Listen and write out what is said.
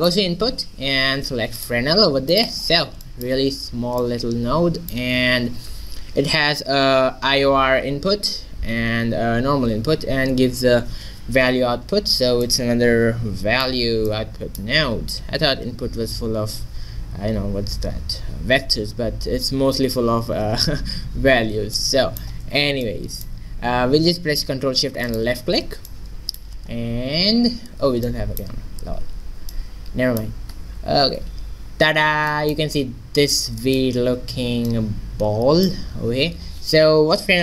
Go to input and select Fresnel over there. So really small little node, and it has a IOR input and a normal input and gives a value output, so it's another value output node. I thought input was full of, I don't know what's that, vectors, but it's mostly full of values. So anyways, we'll just press Ctrl Shift and left click, and oh, we don't have a camera, lol, never mind. Okay, ta-da, you can see this weird looking ball. Okay, so what Fresnel